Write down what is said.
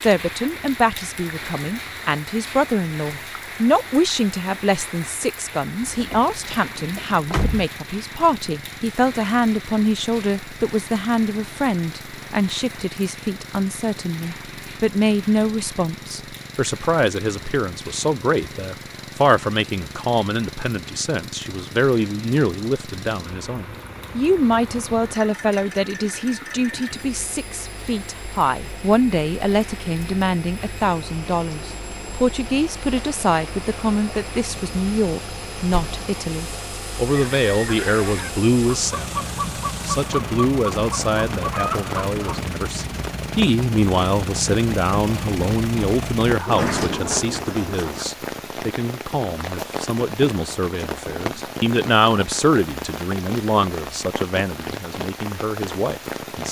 Surbiton and Battersby were coming, and his brother-in-law. Not wishing to have less than 6 guns, he asked Hampton how he could make up his party. He felt a hand upon his shoulder that was the hand of a friend, and shifted his feet uncertainly, but made no response. Her surprise at his appearance was so great that, far from making a calm and independent descent, she was very nearly lifted down in his arms. You might as well tell a fellow that it is his duty to be 6 feet high. One day a letter came demanding $1,000. Portuguese put it aside with the comment that this was New York, not Italy. Over the Vale the air was blue as salmon, such a blue as outside that Apple Valley was never seen. He, meanwhile, was sitting down alone in the old familiar house which had ceased to be his, taking a calm and somewhat dismal survey of affairs. He deemed it now an absurdity to dream any longer of such a vanity as making her his wife. He